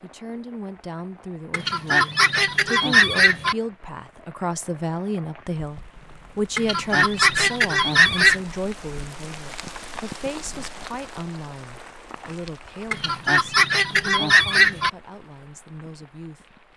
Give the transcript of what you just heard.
He turned and went down through the orchard lane, taking the old field path across the valley and up the hill, which he had traversed so often and so joyfully in boyhood. Her face was quite unlined, a little pale perhaps, with more finely cut outlines than those of youth.